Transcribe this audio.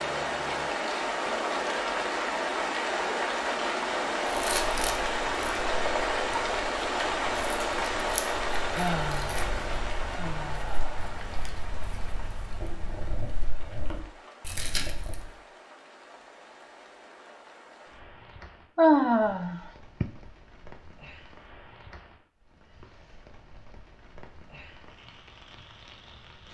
(no speech)